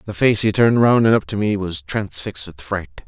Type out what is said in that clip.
The face he turned round and up to me was transfixed with fright.